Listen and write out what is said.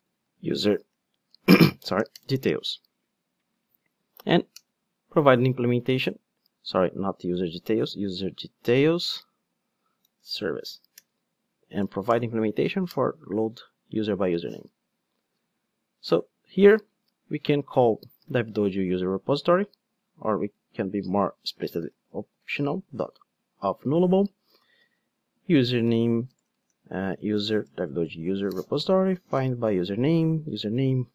user details, and provide an implementation. Sorry, not user details service, and provide implementation for load user by username. So here we can call DevDojo user repository, or we can be more explicitly optional of nullable username user DevDojo user repository, find by username